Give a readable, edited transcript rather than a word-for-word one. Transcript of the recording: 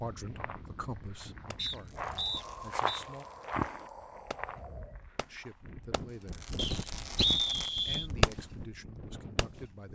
quadrant, a compass, a chart. That's a small ship that lay there. And the expedition was conducted by the